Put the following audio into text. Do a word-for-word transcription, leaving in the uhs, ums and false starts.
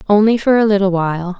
only for a little while.